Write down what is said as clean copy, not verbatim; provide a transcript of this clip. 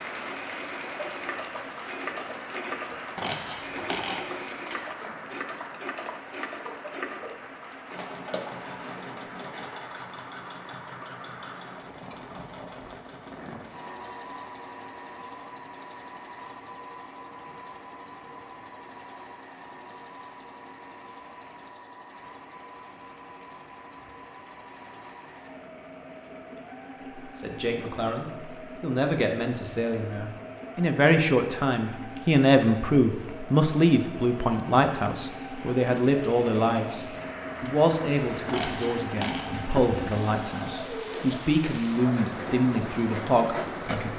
said Jake McLaren. He'll never get men to sailing there. In a very short time, he and Ev and Prue must leave Blue Point Lighthouse, where they had lived all their lives. He was able to grip his oars again and pull for the lighthouse, whose beacon loomed dimly through the fog like a